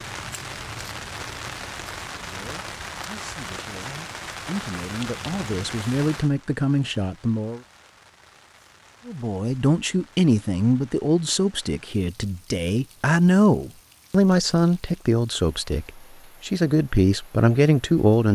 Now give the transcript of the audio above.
Intimating that all this was merely to make the coming shot the more... Oh boy, don't shoot anything but the old soap stick here today, I know. Really, my son, take the old soap stick. She's a good piece, but I'm getting too old and